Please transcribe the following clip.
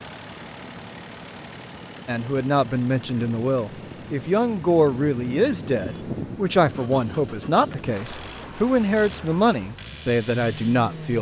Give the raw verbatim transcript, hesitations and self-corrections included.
and who had not been mentioned in the will. If young Gore really is dead, which I for one hope is not the case, who inherits the money, save that I do not feel